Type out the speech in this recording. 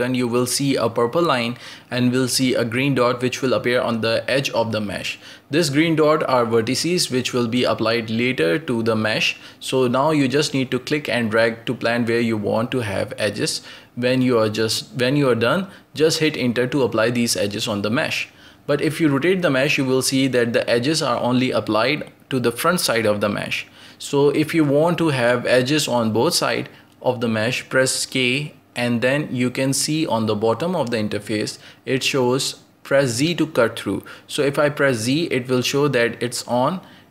then you will see a purple line and we'll see a green dot which will appear on the edge of the mesh. This green dot are vertices which will be applied later to the mesh. So now you just need to click and drag to plan where you want to have edges. When you are done, just hit enter to apply these edges on the mesh. But if you rotate the mesh, you will see that the edges are only applied to the front side of the mesh. So if you want to have edges on both sides of the mesh, press K, and then you can see on the bottom of the interface it shows press Z to cut through. So if I press Z, it will show that it's on,